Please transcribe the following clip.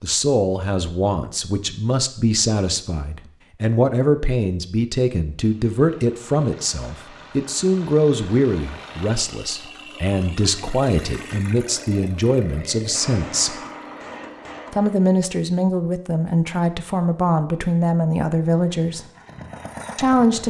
The soul has wants which must be satisfied, and whatever pains be taken to divert it from itself, it soon grows weary, restless, and disquieted amidst the enjoyments of sense. Some of the ministers mingled with them and tried to form a bond between them and the other villagers. Challenged to